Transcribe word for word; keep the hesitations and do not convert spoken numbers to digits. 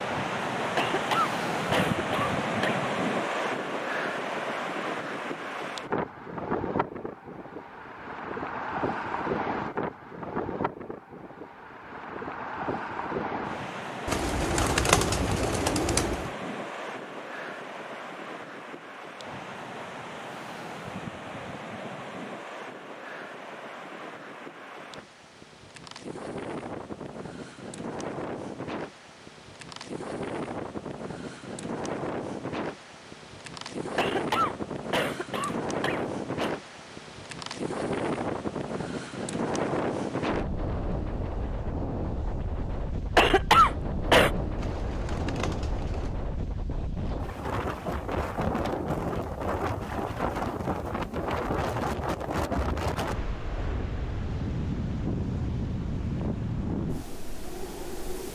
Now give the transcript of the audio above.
(no speech)